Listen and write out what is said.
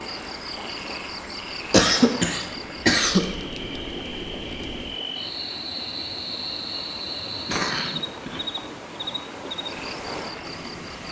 (no speech)